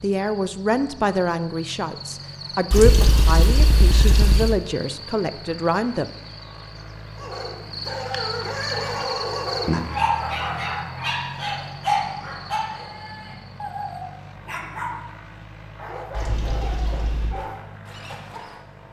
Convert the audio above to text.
The air was rent by their angry shouts. A group of highly appreciative villagers collected round them.